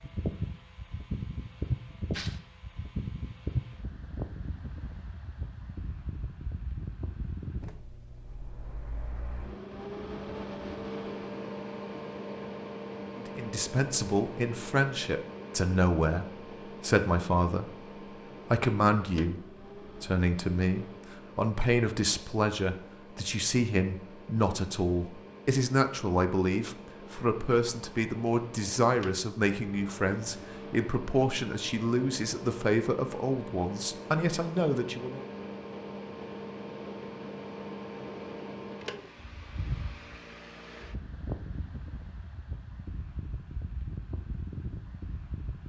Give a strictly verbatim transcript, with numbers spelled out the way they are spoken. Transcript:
Indispensable in friendship to nowhere, said my father. I command you, turning to me, on pain of displeasure, that you see him not at all. It is natural, I believe, for a person to be the more desirous of making new friends in proportion as she loses the favour of old ones, and yet I know that you will not.